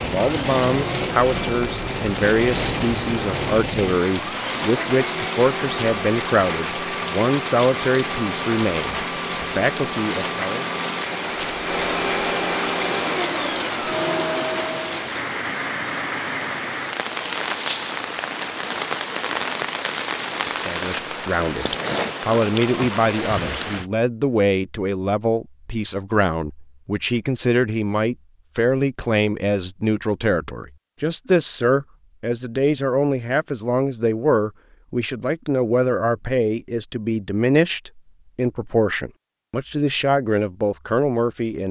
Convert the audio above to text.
of all the bombs, howitzers, and various species of artillery with which the fortress had been crowded, one solitary piece remained, the faculty of color. Round it, followed immediately by the others. He led the way to a level piece of ground, which he considered he might fairly claim as neutral territory. Just this, sir. As the days are only half as long as they were, we should like to know whether our pay is to be diminished in proportion. Much to the chagrin of both Colonel Murphy and